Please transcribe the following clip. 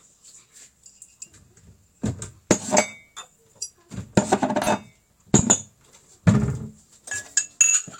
(no speech)